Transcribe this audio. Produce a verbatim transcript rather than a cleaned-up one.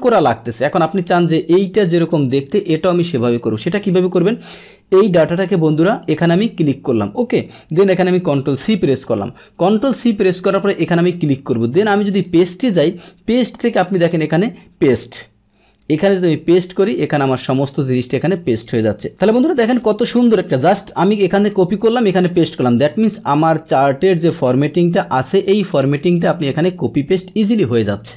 করা লাগতেছে। এখন আপনি চান যে এইটা যেরকম দেখতে এটাও আমি সেভাবে করব, সেটা কিভাবে করবেন? এই ডাটাটাকে বন্ধুরা এখানে আমি ক্লিক করলাম, ওকে, দেন এখানে আমি কন্ট্রোল সি প্রেস করলাম। কন্ট্রোল সি প্রেস করার পরে এখানে আমি ক্লিক করব। দেন আমি যদি পেস্টে যাই, পেস্ট থেকে আপনি দেখেন এখানে পেস্ট, এখানে যদি আমি পেস্ট করি এখানে আমার সমস্ত জিনিসটা এখানে পেস্ট হয়ে যাচ্ছে। তাহলে বন্ধুরা দেখেন কত সুন্দর একটা, জাস্ট আমি এখানে কপি করলাম, এখানে পেস্ট করলাম। দ্যাট মিনস আমার চার্টের যে ফরম্যাটিংটা আছে এই ফরম্যাটিংটা আপনি এখানে কপি পেস্ট ইজিলি হয়ে যাচ্ছে।